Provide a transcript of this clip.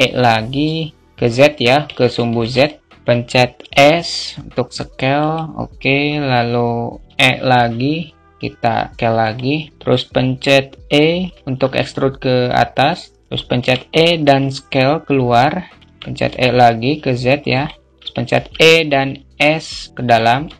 E lagi ke Z ya, ke sumbu Z, pencet S untuk scale. Oke, lalu E lagi, kita scale lagi, terus pencet E untuk extrude ke atas, terus pencet E dan scale keluar, pencet E lagi ke Z ya, terus pencet E dan S ke dalam,